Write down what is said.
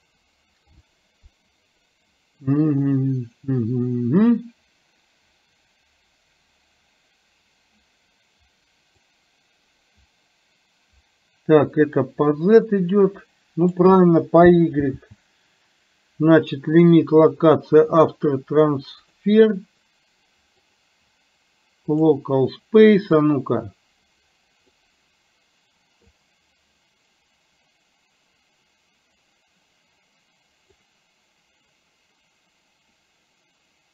Так, это по Z идет. Ну, правильно, по Y. Значит, лимит локация автотрансфер. Local space. А ну-ка.